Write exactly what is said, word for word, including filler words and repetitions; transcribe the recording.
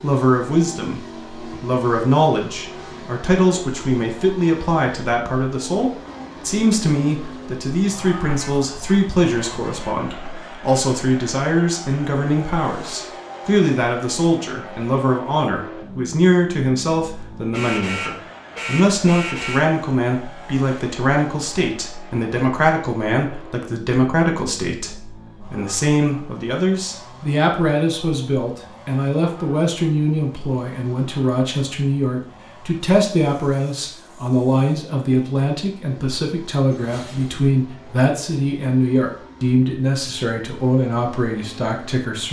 lover of wisdom, lover of knowledge, are titles which we may fitly apply to that part of the soul. It seems to me that to these three principles, three pleasures correspond, also three desires and governing powers. Clearly that of the soldier and lover of honor, who is nearer to himself than the moneymaker. And must not the tyrannical man be like the tyrannical state, and the democratical man like the democratical state? And the same of the others? The apparatus was built, and I left the Western Union ploy and went to Rochester, New York, to test the apparatus on the lines of the Atlantic and Pacific Telegraph between that city and New York. Deemed it necessary to own and operate a stock ticker